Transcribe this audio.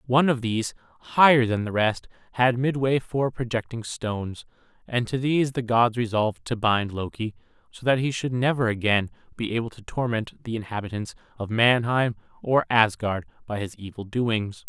One of these, higher than the rest, had midway 4 projecting stones, and to these the gods resolved to bind Loki, so that he should never again be able to torment the inhabitants of Manheim or Asgard by his evil doings.